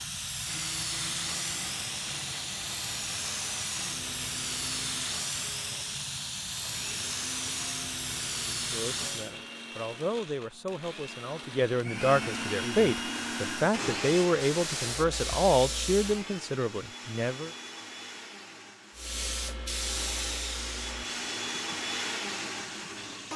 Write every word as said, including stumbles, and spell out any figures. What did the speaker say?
But although they were so helpless and altogether in the dark as to their fate, the fact that they were able to converse at all cheered them considerably. Never...